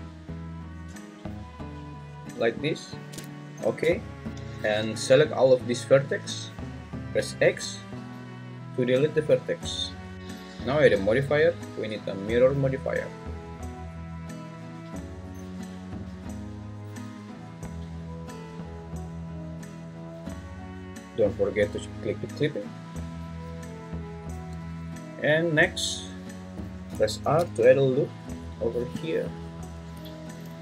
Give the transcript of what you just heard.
like this. Okay, and select all of this vertex, press X to delete the vertex. Now add a modifier. We need a mirror modifier. Don't forget to click the clipping. And next, press R to add a loop over here.